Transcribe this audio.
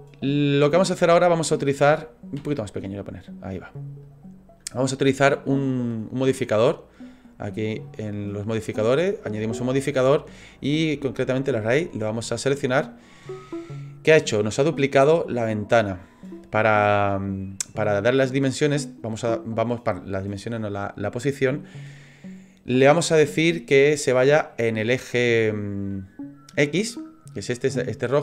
Lo que vamos a hacer ahora, vamos a utilizar... Un poquito más pequeño voy a poner, ahí va. Vamos a utilizar un modificador. Aquí en los modificadores añadimos un modificador y concretamente el array lo vamos a seleccionar. ¿Qué ha hecho? Nos ha duplicado la ventana. Para dar las dimensiones, vamos para las dimensiones, no la posición, le vamos a decir que se vaya en el eje X, que es este rojo.